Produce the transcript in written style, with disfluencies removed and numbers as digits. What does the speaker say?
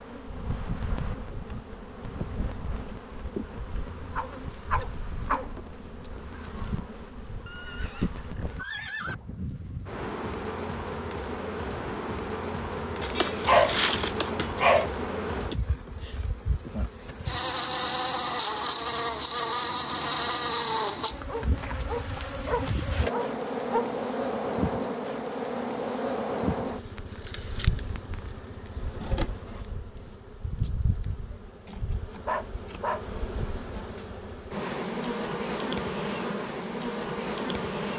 (no speech)